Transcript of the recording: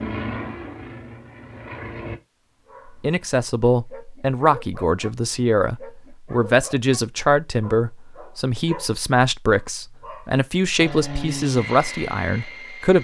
Inaccessible and rocky gorge of the Sierra, where vestiges of charred timber, some heaps of smashed bricks, and a few shapeless pieces of rusty iron could have